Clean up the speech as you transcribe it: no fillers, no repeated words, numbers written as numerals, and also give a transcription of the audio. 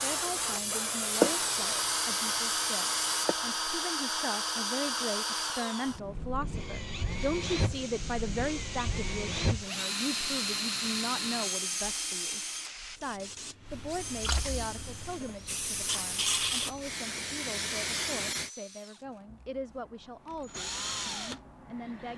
thereby finding in the lowest depths a deeper still, and proving himself a very great experimental philosopher. Don't you see that by the very fact of your choosing her, you prove that you do not know what is best for you? Besides, the board made periodical pilgrimages to the farm, and always sent the beetles there before to say they were going. It is what we shall all do, and then beg